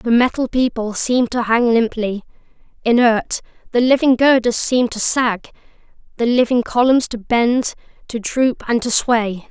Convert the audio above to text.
The metal people seemed to hang limply, inert. The living girders seemed to sag, the living columns to bend, to droop and to sway.